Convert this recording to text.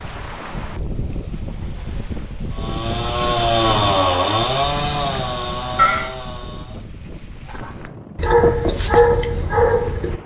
(no speech)